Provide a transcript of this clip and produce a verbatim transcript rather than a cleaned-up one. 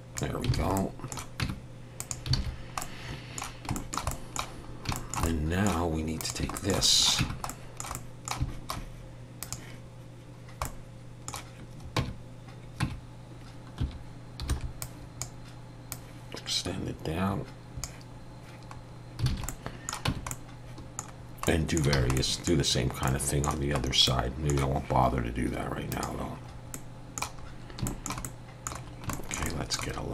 There we go. And now we need to take this. Extend it down. And do various, do the same kind of thing on the other side. Maybe I won't bother to do that right now though. Okay, let's get a